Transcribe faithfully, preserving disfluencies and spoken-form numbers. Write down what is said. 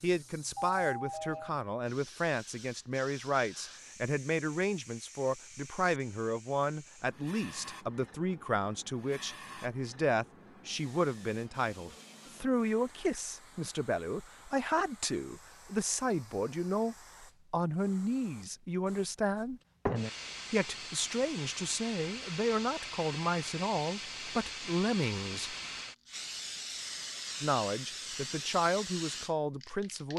He had conspired with Tyrconnell and with France against Mary's rights, and had made arrangements for depriving her of one, at least, of the three crowns to which, at his death, she would have been entitled. Through your kiss, Mister Bellew, I had to. The sideboard, you know. On her knees, you understand? Yet, strange to say, they are not called mice at all, but lemmings. Knowledge that the child who was called Prince of